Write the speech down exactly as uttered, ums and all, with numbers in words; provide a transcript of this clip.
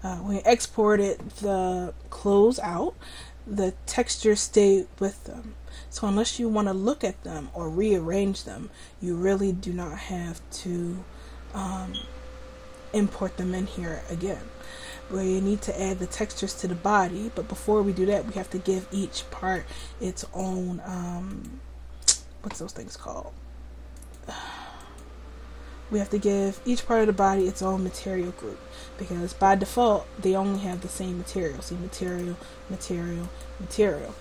Uh, when you exported the clothes out, the texture stayed with them. So unless you want to look at them or rearrange them, you really do not have to um, import them in here again. Where you need to add the textures to the body, but before we do that, we have to give each part its own, um, what's those things called? We have to give each part of the body its own material group, because by default, they only have the same material. See, material, material, material.